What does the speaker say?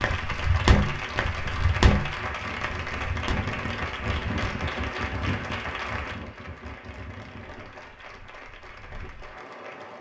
(no speech)